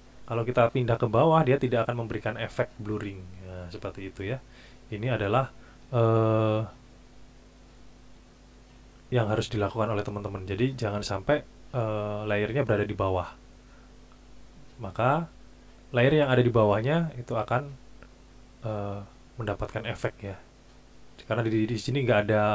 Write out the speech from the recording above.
Kalau kita pindah ke bawah, dia tidak akan memberikan efek blurring. Nah, seperti itu ya. Ini adalah yang harus dilakukan oleh teman-teman. Jadi jangan sampai layernya berada di bawah. Maka layer yang ada di bawahnya itu akan mendapatkan efek ya. Karena di sini nggak ada